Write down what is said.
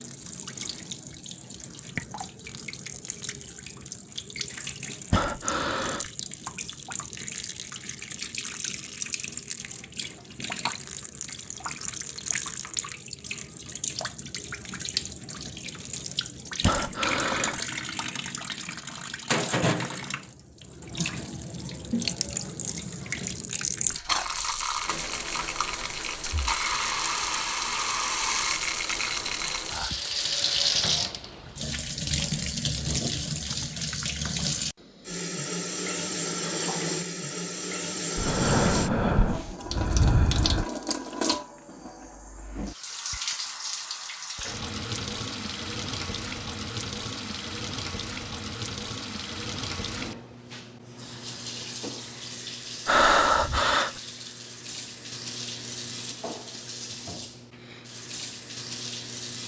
(no speech)